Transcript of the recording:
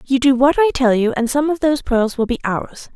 You do what I tell you, and some of those pearls will be ours.